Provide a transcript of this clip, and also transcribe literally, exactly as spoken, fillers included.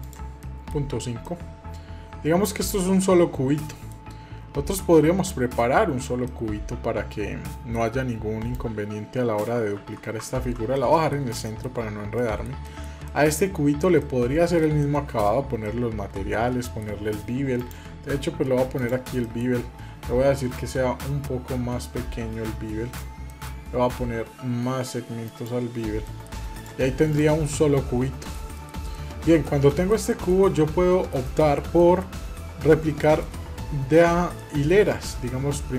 punto cinco. Digamos que esto es un solo cubito. Nosotros podríamos preparar un solo cubito para que no haya ningún inconveniente a la hora de duplicar esta figura. La voy a dejar en el centro para no enredarme. A este cubito le podría hacer el mismo acabado, poner los materiales, ponerle el bevel. De hecho, pues le voy a poner aquí el bevel. Le voy a decir que sea un poco más pequeño el bevel. Le voy a poner más segmentos al bevel. Y ahí tendría un solo cubito. Bien, cuando tengo este cubo yo puedo optar por replicar de a hileras. Digamos,